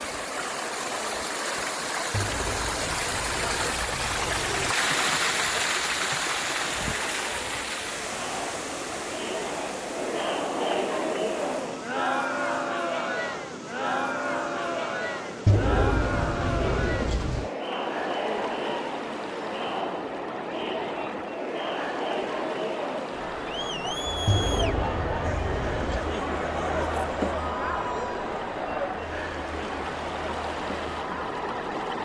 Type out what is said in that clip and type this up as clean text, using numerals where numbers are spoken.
(no speech)